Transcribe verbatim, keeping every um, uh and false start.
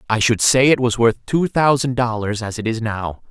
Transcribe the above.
I should say it was worth two thousand dollars as it is now.